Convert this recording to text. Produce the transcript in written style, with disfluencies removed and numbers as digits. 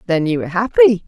then you were happy.